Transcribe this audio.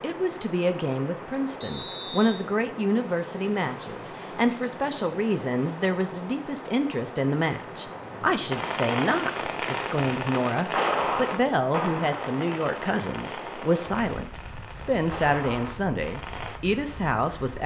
It was to be a game with Princeton, one of the great university matches, and for special reasons there was the deepest interest in the match. "I should say not," exclaimed Nora, but Belle, who had some New York cousins, was silent. "It's been Saturday and Sunday. Edith's house was